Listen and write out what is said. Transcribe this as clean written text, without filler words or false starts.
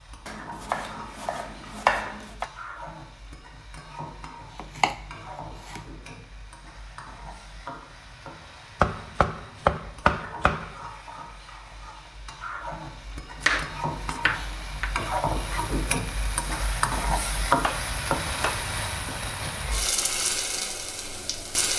(no speech)